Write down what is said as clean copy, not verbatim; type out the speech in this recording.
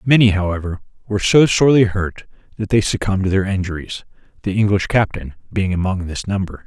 Many, however, were so sorely hurt that they succumbed to their injuries, the English captain being among this number.